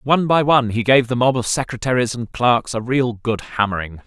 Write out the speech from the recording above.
One by one he gave the mob of secretaries and clerks a real good hammering.